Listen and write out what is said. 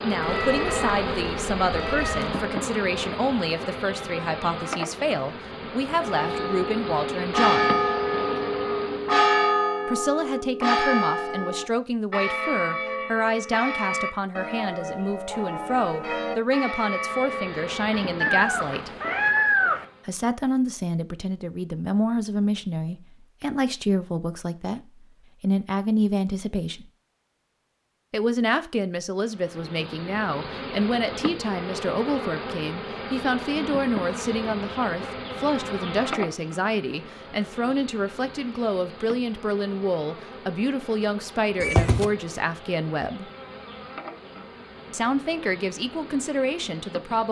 Now, putting aside the some other person for consideration only if the first three hypotheses fail, we have left Reuben, Walter, and John. Priscilla had taken up her muff and was stroking the white fur, her eyes downcast upon her hand as it moved to and fro, the ring upon its forefinger shining in the gaslight. I sat down on the sand and pretended to read the Memoirs of a Missionary. Aunt likes cheerful books like that, in an agony of anticipation. It was an Afghan Miss Elizabeth was making now, and when at tea-time Mr. Oglethorpe came, he found Theodora North sitting on the hearth, flushed with industrious anxiety, and thrown into reflected glow of brilliant Berlin wool, a beautiful young spider in a gorgeous Afghan web. Sound thinker gives equal consideration to the problem